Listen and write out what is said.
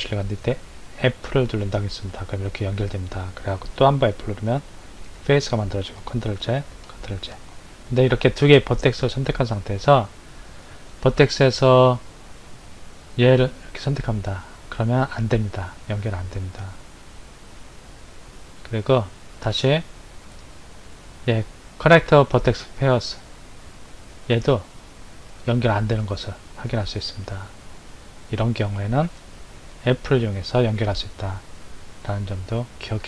클릭한 뒤에 F를 누른다 하겠습니다. 그럼 이렇게 연결됩니다. 그래갖고 또 한 번 F를 누르면 페이스가 만들어지고 컨트롤 Z, 컨트롤 Z. 근데 이렇게 두 개의 버텍스를 선택한 상태에서 버텍스에서 얘를 이렇게 선택합니다. 그러면 안 됩니다. 연결 안 됩니다. 그리고 다시 커넥터 버텍스 페어스 얘도 연결 안 되는 것을 확인할 수 있습니다. 이런 경우에는 F를 이용해서 연결할 수 있다 라는 점도 기억해